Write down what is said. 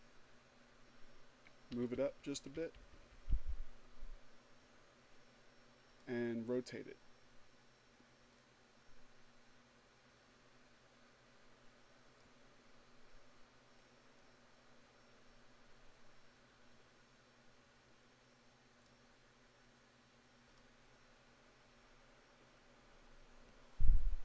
Move it up just a bit and rotate it.